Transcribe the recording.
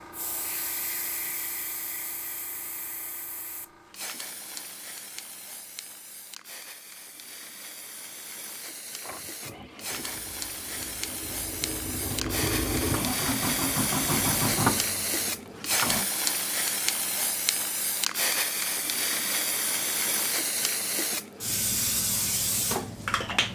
(no speech)